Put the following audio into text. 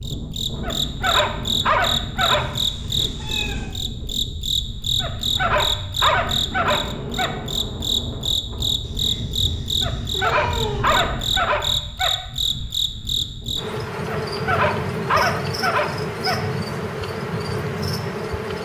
(no speech)